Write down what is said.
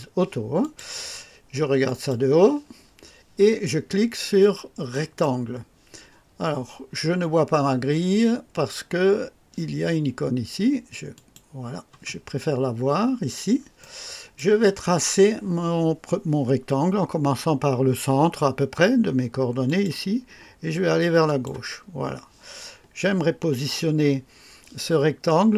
auto. Hein. Je regarde ça de haut et je clique sur rectangle. Alors, je ne vois pas ma grille parce que il y a une icône ici. Voilà, je préfère la voir ici. Je vais tracer mon rectangle en commençant par le centre à peu près de mes coordonnées ici. Et je vais aller vers la gauche. Voilà. J'aimerais positionner ce rectangle